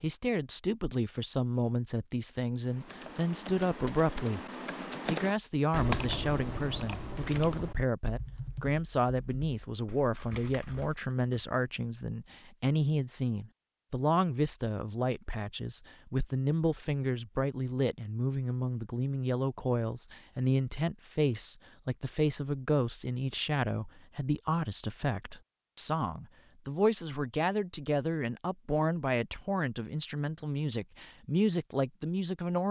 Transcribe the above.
He stared stupidly for some moments at these things and then stood up abruptly. He grasped the arm of the shouting person. Looking over the parapet, Graham saw that beneath was a wharf under yet more tremendous archings than any he had seen. The long vista of light patches, with the nimble fingers brightly lit and moving among the gleaming yellow coils, and the intent face like the face of a ghost in each shadow, had the oddest effect. Song. The voices were gathered together and upborne by a torrent of instrumental music, music like the music of an organ.